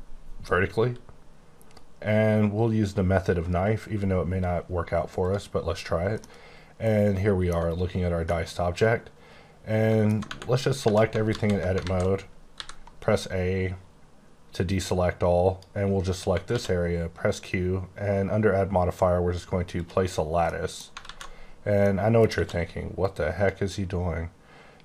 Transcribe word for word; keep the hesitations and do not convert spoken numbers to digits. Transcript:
vertically. And we'll use the method of knife, even though it may not work out for us, but let's try it. And here we are looking at our diced object. And let's just select everything in edit mode, press A to deselect all, and we'll just select this area, press Q, and under add modifier we're just going to place a lattice. And I know what you're thinking, what the heck is he doing?